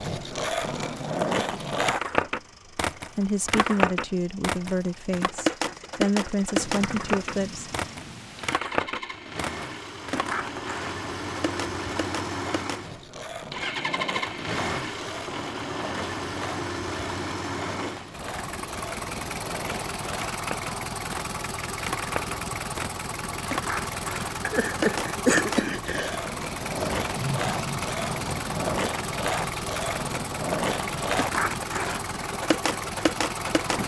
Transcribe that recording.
and his speaking attitude with averted face. Then the princess went into eclipse.